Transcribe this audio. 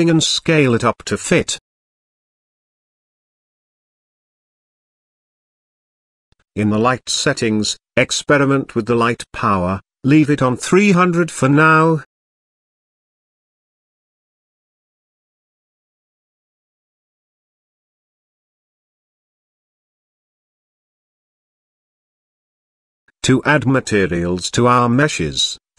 and scale it up to fit. In the light settings, experiment with the light power, leave it on 300 for now. To add materials to our meshes,